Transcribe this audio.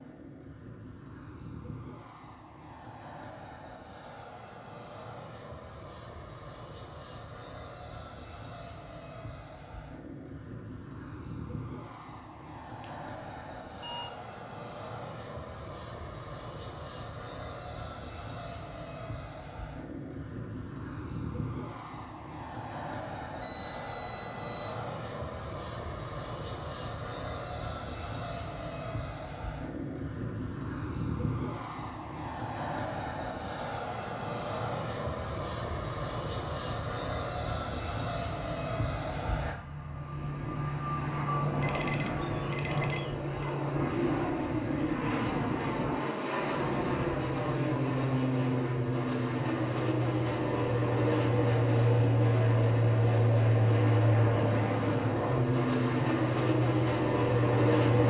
(no speech)